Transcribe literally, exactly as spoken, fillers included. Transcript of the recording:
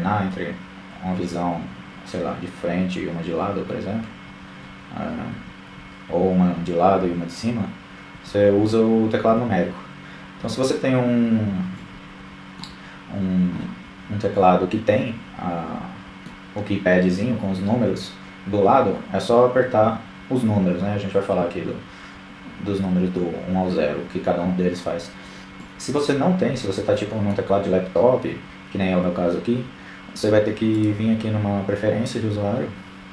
Ah, entre uma visão, sei lá, de frente e uma de lado, por exemplo, ah, ou uma de lado e uma de cima, você usa o teclado numérico. Então se você tem um, um, um teclado que tem a, o keypadzinho com os números do lado, é só apertar os números, né? A gente vai falar aqui do, dos números do um ao zero, o que cada um deles faz. Se você não tem, se você está tipo num teclado de laptop, que nem é o meu caso aqui, você vai ter que vir aqui numa preferência de usuário